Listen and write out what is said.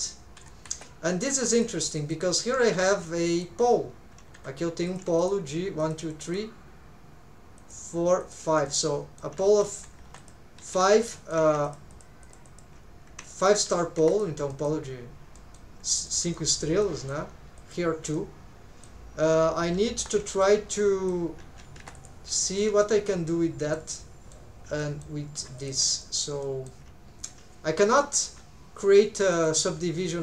And this is interesting because here I have a pole. Aqui eu tenho polo de 1, 2, 3, 4, 5. So a pole of 5-star pole, então polo de 5 estrelas, né? Here too. I need to try to see what I can do with that and with this. So I cannot create a subdivision